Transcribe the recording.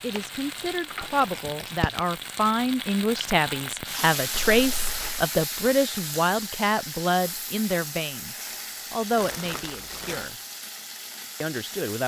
It is considered probable that our fine English tabbies have a trace of the British wildcat blood in their veins, although it may be obscure. Understood without